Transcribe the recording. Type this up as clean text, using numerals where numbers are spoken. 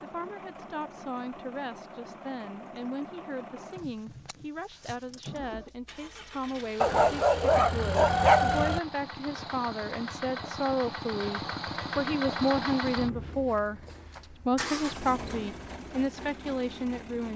The farmer had stopped sawing to rest just then, and when he heard the singing he rushed out of the shed and chased Tom away with a big stick of wood. The boy went back to his father and said sorrowfully, for he was more hungry than before, "Most of his property in the speculation it ruined